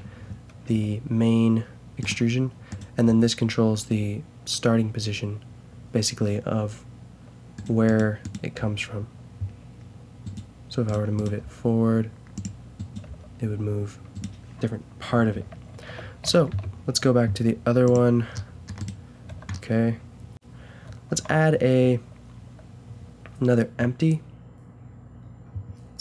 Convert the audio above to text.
the main extrusion, and then this controls the starting position, basically, of where it comes from. So if I were to move it forward, it would move a different part of it. So let's go back to the other one. Okay, let's add another empty.